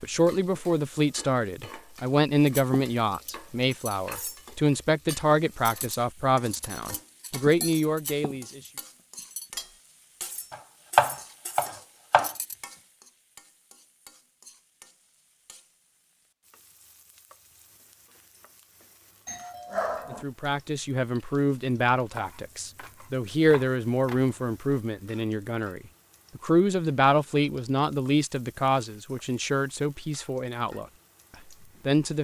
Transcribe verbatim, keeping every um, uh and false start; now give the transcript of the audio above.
But shortly before the fleet started, I went in the government yacht, Mayflower, to inspect the target practice off Provincetown. The great New York dailies issue. And through practice, you have improved in battle tactics, though here there is more room for improvement than in your gunnery. The cruise of the battle fleet was not the least of the causes which ensured so peaceful an outlook. Then to the